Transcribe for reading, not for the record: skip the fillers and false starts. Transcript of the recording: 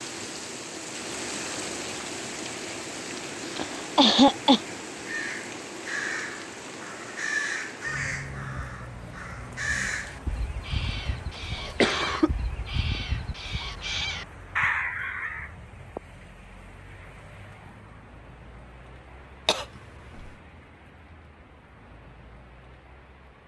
(no speech)